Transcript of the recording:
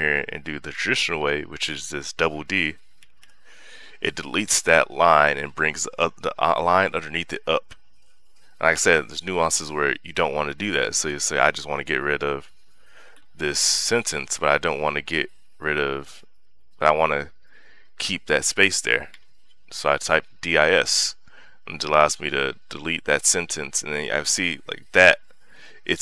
here and do the traditional way, which is this double D, it deletes that line and brings up the line underneath it up. And like I said, there's nuances where you don't want to do that. So you say, I just want to get rid of this sentence, but I don't want to get rid of, but I want to keep that space there. So I type DIS, and it allows me to delete that sentence, and then I see like that.